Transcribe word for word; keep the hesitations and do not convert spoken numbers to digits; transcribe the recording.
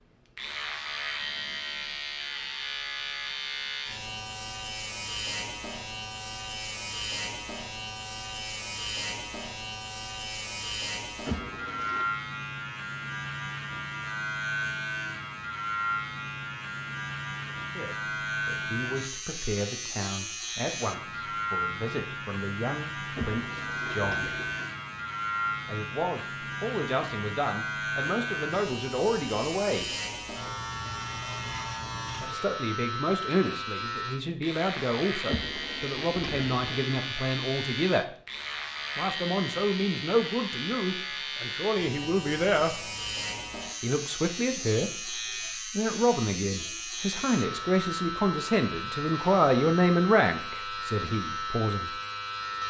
Said that he was to prepare the town at once for a visit from the young Prince John. As it was, all the jousting was done, and most of the nobles had already gone away. But Stuteley begged most earnestly that he should be allowed to go also, so that Robin came nigh to giving up the plan altogether. "Master Monceux means no good to you, and surely he will be there." He looked swiftly at her, then at Robin again. "His Highness graciously condescended to inquire your name and rank," said he, pausing.